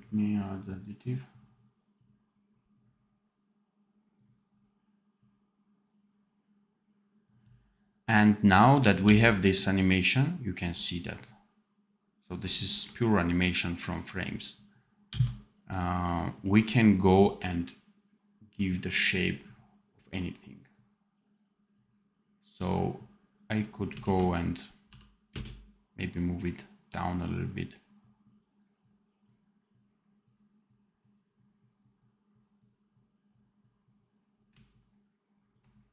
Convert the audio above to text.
me identity. And now that we have this animation, you can see that. So this is pure animation from frames. We can go and give the shape of anything. So I could go and maybe move it down a little bit.